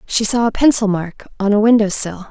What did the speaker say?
She saw a pencil mark on a windowsill.